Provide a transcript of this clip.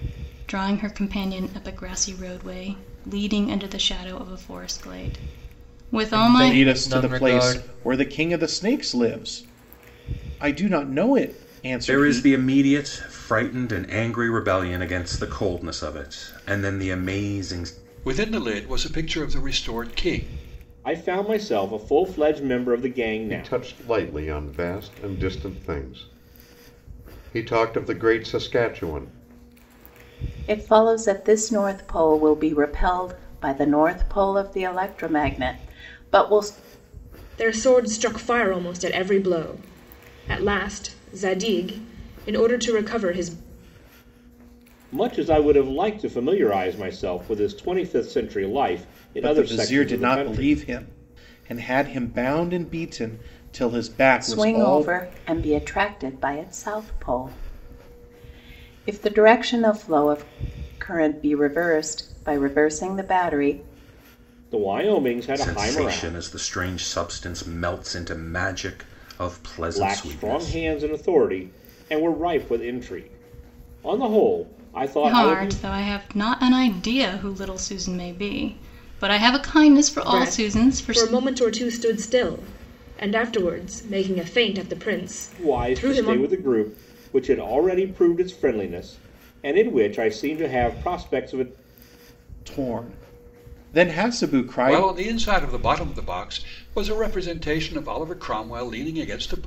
drawing her companion up a grassy roadway, leading into the shadow of a forest glade. With all my... Lead us to the place where the king of the snakes lives. I do not know it, answered There is the immediate, frightened, and angry rebellion against the coldness of it, and then the amazing... Within the lid was a picture of the restored king. I found myself a full-fledged member of the gang now. He touched lightly on vast and distant things. He talked of the great Saskatchewan. It follows that this North Pole will be repelled by the North Pole of the electromagnet, but will... Their swords struck fire almost at every blow. At last, Zadig, in order to recover his... Much as I would have liked to familiarize myself with his 25th century life in other sections of the country. But the vizier did not believe him, and had him bound and beaten till his back was swing over and be attracted by its south pole. If the direction of flow of current be reversed by reversing the battery, the Wyomings had a high morale. Sensation as the strange substance melts into magic of pleasant sweetness. Lacked strong hands and authority, and were rife with intrigue. On the whole, I thought though I have not an idea who little Susan may be, but I have a kindness for all Susans. For a moment or two stood still, and afterwards, making a feint at the prince, wise to stay with the group, which had already proved its friendliness, and in which I seemed to have prospects of it torn. Then Hassebu cried... Well, on the inside of the bottom of the box was a representation of Oliver Cromwell leaning against a